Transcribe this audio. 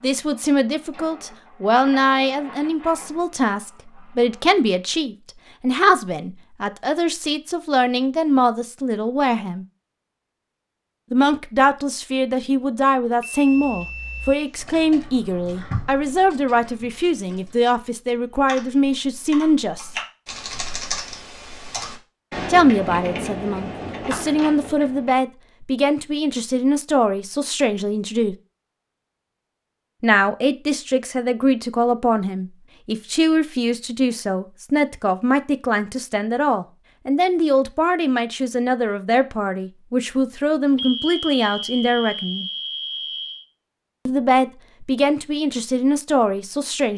This would seem a difficult, well-nigh an impossible task, but it can be achieved, and has been, at other seats of learning than modest little Wareham. The monk doubtless feared that he would die without saying more, for he exclaimed eagerly, "I reserve the right of refusing if the office they required of me should seem unjust." "Tell me about it," said the monk, who, sitting on the foot of the bed, began to be interested in a story so strangely introduced. Now 8 districts had agreed to call upon him. If 2 refused to do so, Snetkov might decline to stand at all, and then the old party might choose another of their party, which would throw them completely out in their reckoning. The bed began to be interested in a story so strange